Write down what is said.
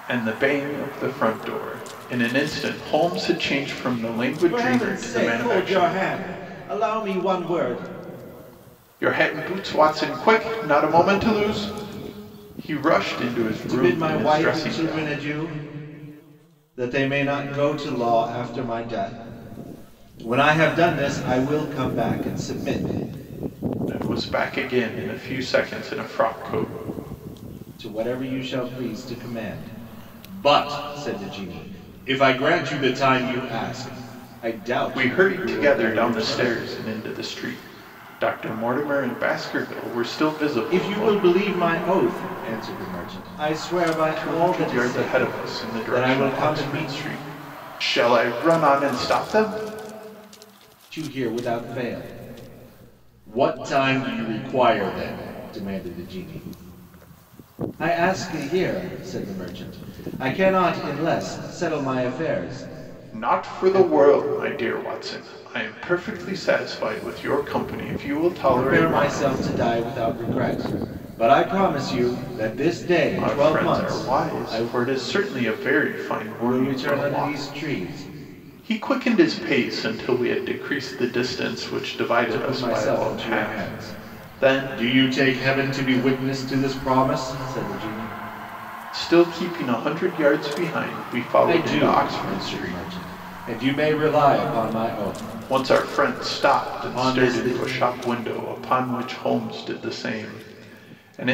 and the bang of the front door. In an instant, Holmes had changed from the languid dreamer to the man of action. Hold your hand. Allow me one word. Your hat and boots, Watson, quick! Not a moment to lose! He rushed into his room. To bid my wife and children adieu, that they may not go to law after my death. When I have done this, I will come back and submit. And was back again in a few seconds in a frock coat. To whatever you shall please to command. But, said the genie, if I grant you the time you ask, I doubt. We hurried together down the stairs and into the street. Dr. Mortimer and Baskerville were still visible. If you will believe my oath, answered the merchant, I swear by all that yards ahead of us in the direction of Oxford Street. Shall I run on and stop them? You hear without fail. What time do you require, then? Demanded the genie. I ask a year, said the merchant. I cannot, unless, settle my affairs. Not for the world, my dear Watson. I am perfectly satisfied with your company if you will tolerate. Prepare myself to die without regret. But I promise you that this day, 12 months, are wise, for it is certainly a very fine morning. Will return under these trees. He quickened his pace until we had decreased the distance which divided us by about half. Then, do you take heaven to be witness to this promise? Said the genie. Still keeping 100 yards behind, we followed into Oxford Street. And you may rely upon my oath. Once our friend stopped and stared into a shop window, upon which Holmes did the same.